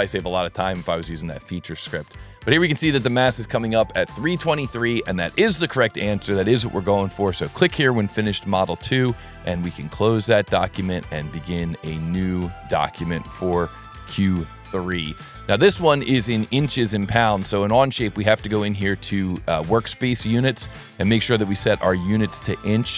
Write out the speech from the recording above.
save a lot of time if I was using that feature script. But here we can see that the mass is coming up at 323, and that is the correct answer. That is what we're going for. So click here when finished Model 2, and we can close that document and begin a new document for Q3. Now this one is in inches and pounds. So in Onshape, we have to go in here to workspace units and make sure that we set our units to inch.